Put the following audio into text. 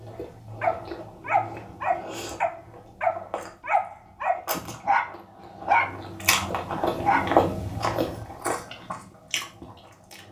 (no speech)